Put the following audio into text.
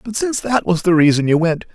But since that was the reason you went,